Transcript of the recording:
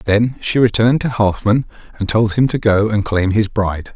Then she returned to Halfman and told him to go and claim his bride.